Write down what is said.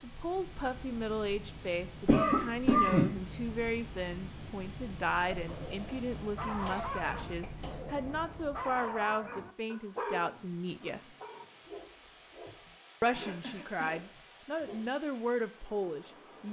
The pole's puffy middle-aged face with its tiny nose and two very thin, pointed, dyed, and impudent-looking mustaches had not so far roused the faintest doubts in Mitya. "Russian," she cried. "Not another word of Polish.